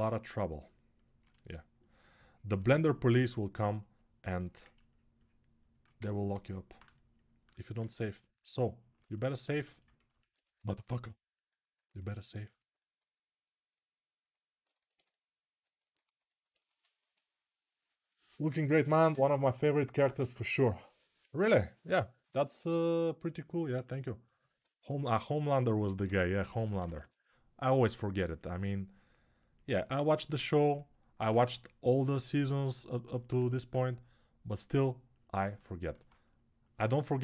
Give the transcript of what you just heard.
A lot of trouble. Yeah. The Blender police will come and they will lock you up if you don't save. So, you better save. Motherfucker. You better save. Looking great, man. One of my favorite characters for sure. Really? Yeah. That's pretty cool. Yeah, thank you. Homelander was the guy. Yeah, Homelander. I always forget it. I mean, yeah, I watched the show. I watched all the seasons up to this point. But still, I forget. I don't forget